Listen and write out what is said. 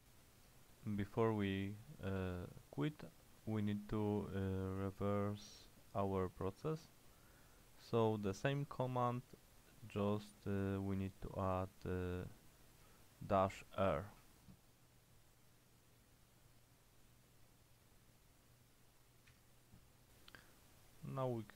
Before we quit, we need to reverse our process. So the same command, just we need to add -r. Now we